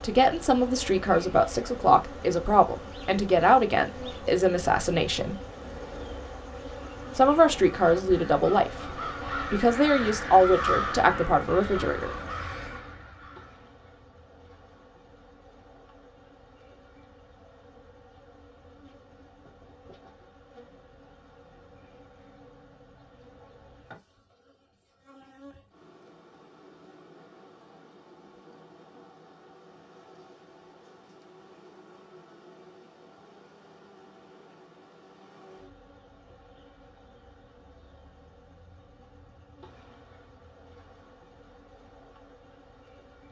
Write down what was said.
To get in some of the streetcars about 6 o'clock is a problem, and to get out again is an assassination. Some of our streetcars lead a double life, because they are used all winter to act the part of a refrigerator.